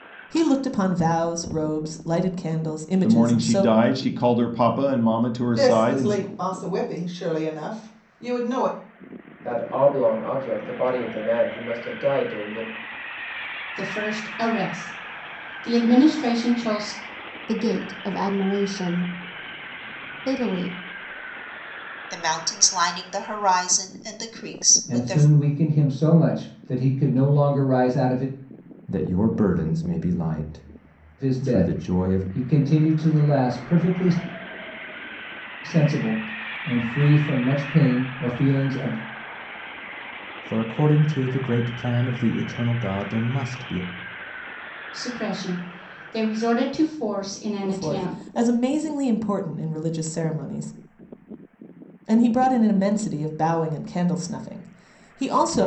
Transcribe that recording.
He looked upon vows, robes, lighted candles, images. The morning she died, she called her papa and mama to her side. This was late Master Whipping, surely enough. You would know it. That oblong object, the body of the man who must have died during the first arrest. The administration chose the Gate of Admiration. Italy. The mountains lining the horizon and the creeks. And soon weakened him so much that he could no longer rise out of it. That your burdens may be light. His death. Through the joy of... He continued to the last perfectly sensible and free from much pain or feelings of... For according to the great plan of the eternal God, there must be suppression. They resorted to force in an attempt. As amazingly important in religious ceremonies. And he brought in an immensity of bowing and candle snuffing. He also